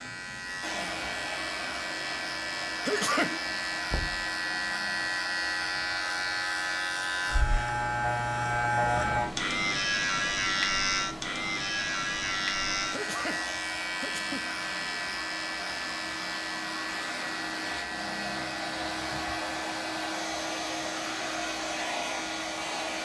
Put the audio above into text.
(no speech)